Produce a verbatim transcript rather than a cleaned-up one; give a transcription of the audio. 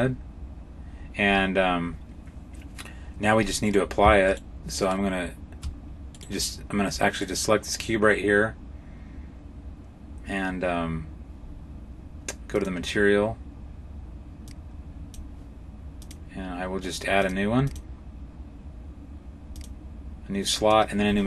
and um, now we just need to apply it. So I'm gonna just I'm gonna actually just select this cube right here and um, go to the material, and I will just add a new one, a new slot, and then a new